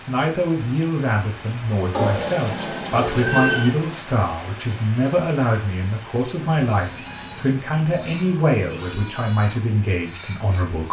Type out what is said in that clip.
neither with Neil Anderson nor with myself, but with my evil star, which has never allowed me in the course of my life to encounter any whale with which I might have engaged in honourable